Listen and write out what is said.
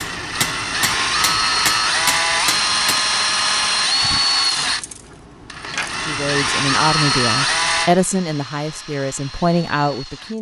In an automobile, Edison in the highest spirits and pointing out with the keen